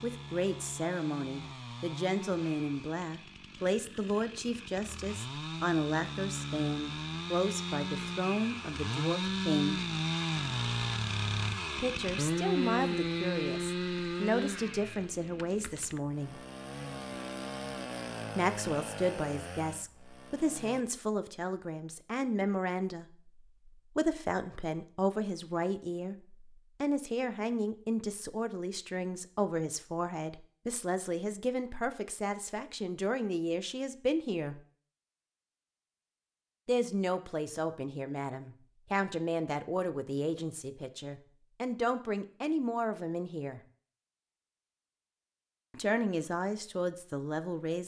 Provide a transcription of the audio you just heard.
With great ceremony, the gentleman in black placed the Lord Chief Justice on a lacquer stand close by the throne of the Dwarf King. Pitcher, still mildly curious, noticed a difference in her ways this morning. Maxwell stood by his desk, with his hands full of telegrams and memoranda, with a fountain pen over his right ear, and his hair hanging in disorderly strings over his forehead. Miss Leslie has given perfect satisfaction during the year she has been here. There's no place open here, madam. Countermand that order with the agency, Pitcher, and don't bring any more of them in here. Turning his eyes towards the level raised